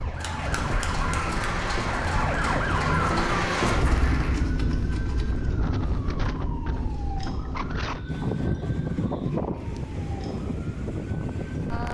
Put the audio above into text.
(no speech)